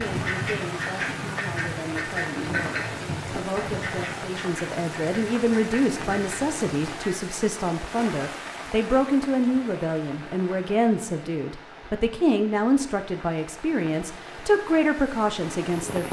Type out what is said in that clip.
Of all expectations of Edred, and even reduced by necessity to subsist on plunder, they broke into a new rebellion and were again subdued. But the king, now instructed by experience, took greater precautions against their